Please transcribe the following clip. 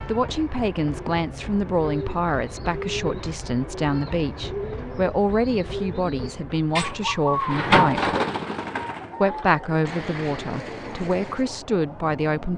The watching pagans glance from the brawling pirates back a short distance down the beach, where already a few bodies had been washed ashore from the fight. Swept back over the water to where Chris stood by the open